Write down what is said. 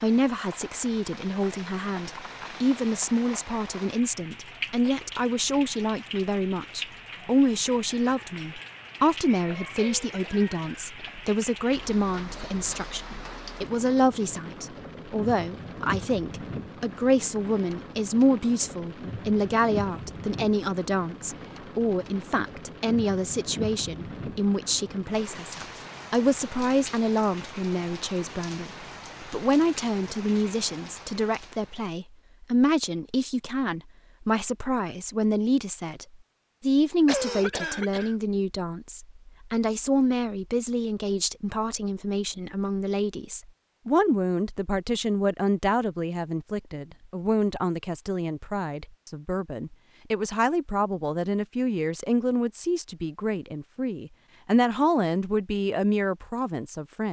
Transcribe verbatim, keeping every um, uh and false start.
I never had succeeded in holding her hand, even the smallest part of an instant, and yet I was sure she liked me very much, almost sure she loved me. After Mary had finished the opening dance, there was a great demand for instruction. It was a lovely sight, although, I think, a graceful woman is more beautiful in La Galliard than any other dance, or, in fact, any other situation in which she can place herself. I was surprised and alarmed when Mary chose Brandon. But when I turned to the musicians to direct their play, imagine, if you can, my surprise when the leader said, "The evening is devoted to learning the new dance," and I saw Mary busily engaged imparting information among the ladies. One wound the partition would undoubtedly have inflicted, a wound on the Castilian pride of Bourbon. It was highly probable that in a few years England would cease to be great and free, and that Holland would be a mere province of France.